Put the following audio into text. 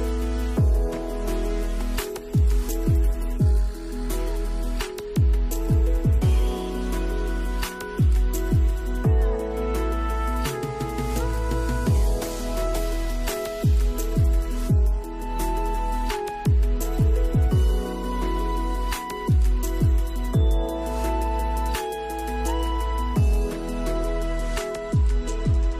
(no speech)